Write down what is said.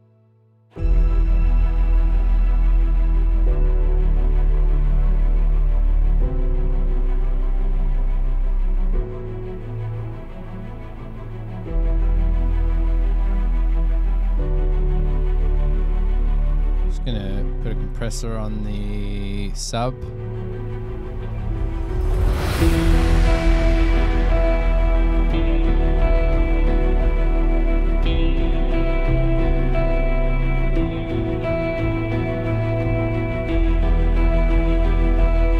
Just gonna put a compressor on the sub.